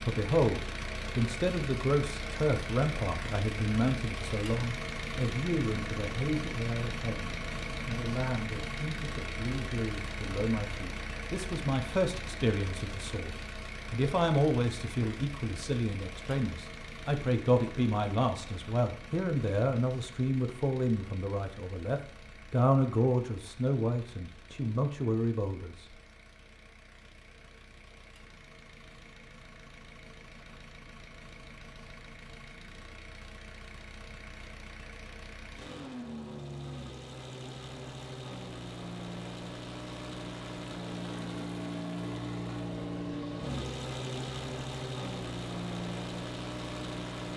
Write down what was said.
For behold, instead of the gross turf rampart I had been mounting for so long, a view into the hazy air of heaven, and a land of intricate blue below my feet. This was my first experience of the sort, and if I am always to feel equally silly and extraneous, I pray God it be my last as well. Here and there another stream would fall in from the right or the left, down a gorge of snow-white and tumultuary boulders.